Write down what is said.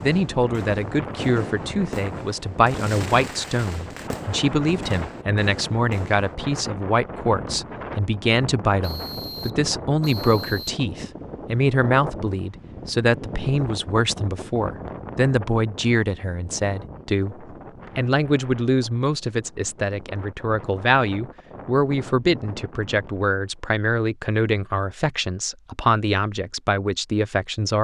Then he told her that a good cure for toothache was to bite on a white stone, and she believed him, and the next morning got a piece of white quartz and began to bite on it. But this only broke her teeth. It made her mouth bleed, so that the pain was worse than before. Then the boy jeered at her and said, "Do," and language would lose most of its aesthetic and rhetorical value were we forbidden to project words primarily connoting our affections upon the objects by which the affections are